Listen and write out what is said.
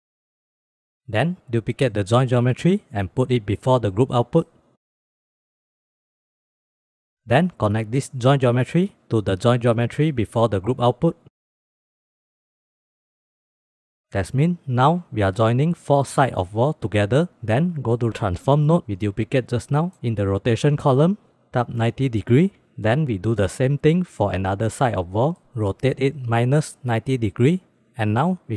Then duplicate the join geometry and put it before the group output. Then connect this join geometry to the join geometry before the group output. That means now we are joining 4 sides of wall together. Then go to transform node we duplicate just now. In the rotation column, tap 90 degrees. Then we do the same thing for another side of wall. Rotate it minus 90 degrees. And now we